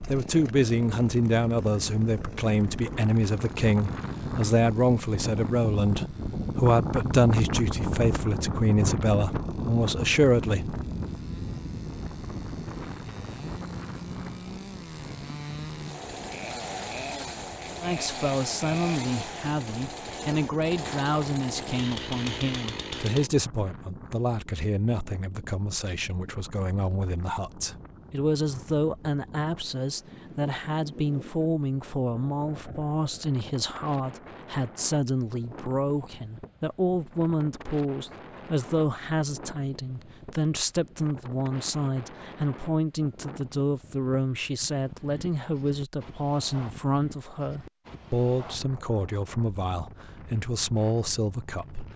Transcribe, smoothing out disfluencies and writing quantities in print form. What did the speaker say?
They were too busy in hunting down others whom they proclaimed to be enemies of the king, as they had wrongfully said of Roland, who had but done his duty faithfully to Queen Isabella, and was assuredly Thanks, fellows. Suddenly heavy, and a great drowsiness came upon him. To his disappointment, the lad could hear nothing of the conversation which was going on within the hut. It was as though an abscess that had been forming for a month past in his heart had suddenly broken. The old woman paused, as though hesitating, then stepped on one side, and pointing to the door of the room, she said, letting her visitor pass in front of her, poured some cordial from a vial into a small silver cup,